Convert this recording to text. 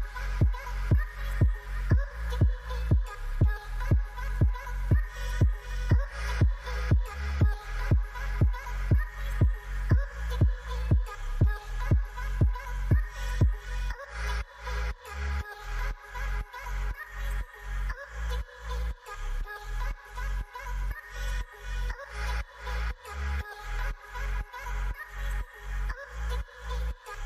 (no speech)